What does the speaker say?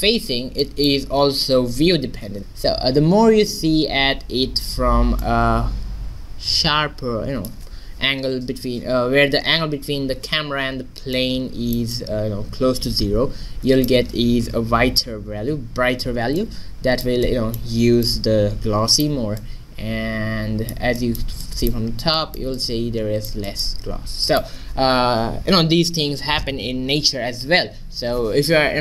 facing, it is also view dependent. So the more you see at it from a sharper angle between where the angle between the camera and the plane is close to 0, you'll get is a brighter value that will use the glossy more, and as you see from the top, you'll see there is less gloss. So these things happen in nature as well. So if you are